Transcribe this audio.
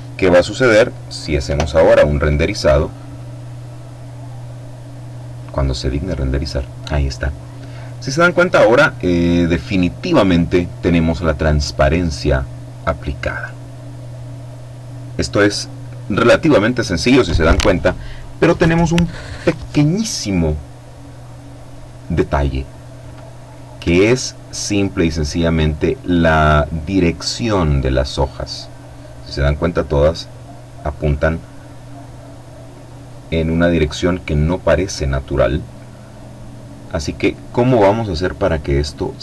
¿Qué va a suceder si hacemos ahora un renderizado? Cuando se digne renderizar, ahí está. Si se dan cuenta ahora, definitivamente tenemos la transparencia aplicada. Esto es relativamente sencillo si se dan cuenta, pero tenemos un pequeñísimo detalle, que es simple y sencillamente la dirección de las hojas. Si se dan cuenta, todas apuntan en una dirección que no parece natural. Así que, ¿cómo vamos a hacer para que esto